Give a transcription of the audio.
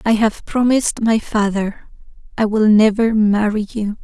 I have promised my father I will never marry you.